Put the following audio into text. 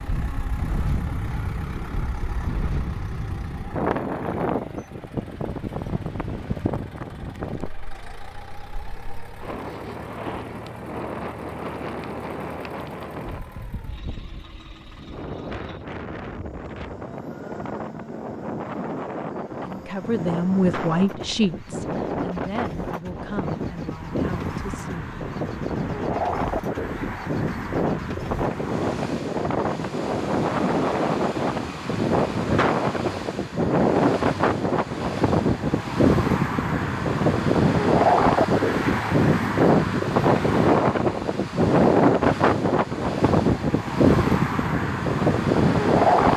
Cover them with white sheets, and then I will come and lie down to sleep.